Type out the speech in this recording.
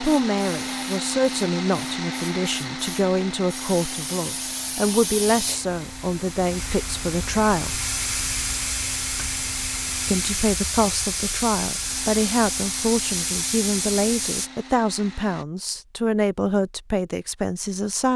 Poor Mary was certainly not in a condition to go into a court of law, and would be less so on the day fixed for the trial. To pay the cost of the trial, but he had unfortunately given the lady £1,000 to enable her to pay the expenses herself.